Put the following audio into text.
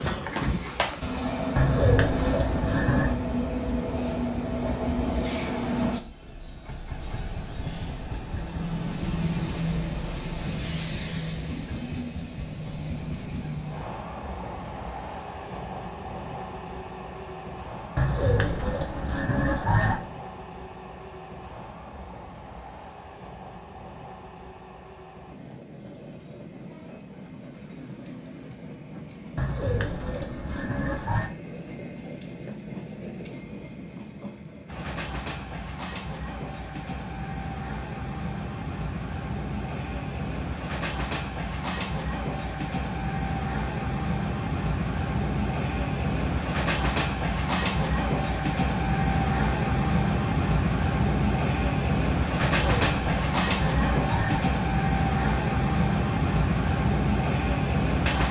(no speech)